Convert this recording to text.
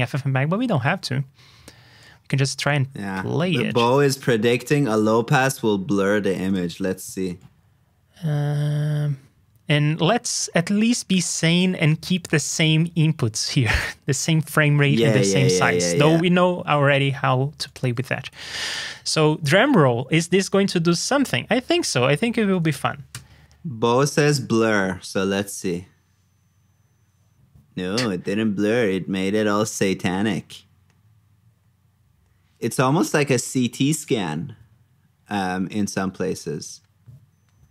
FFmpeg, but we don't have to. We can just try and play it. Bo is predicting a low pass will blur the image. Let's see. And let's at least be sane and keep the same inputs here, the same frame rate and the same size, though we know already how to play with that. So drum roll, is this going to do something? I think so. I think it will be fun. Bo says blur, so let's see. No, it didn't blur. It made it all satanic. It's almost like a CT scan in some places.